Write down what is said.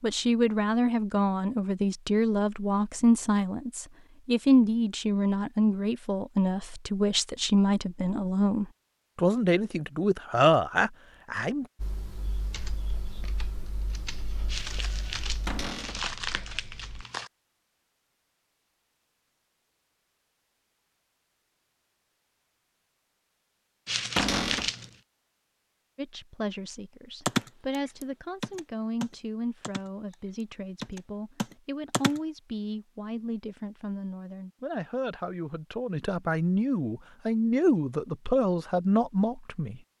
but she would rather have gone over these dear-loved walks in silence, if indeed she were not ungrateful enough to wish that she might have been alone. It wasn't anything to do with her. Rich pleasure seekers. But as to the constant going to and fro of busy tradespeople, it would always be widely different from the northern. When I heard how you had torn it up, I knew that the pearls had not mocked me.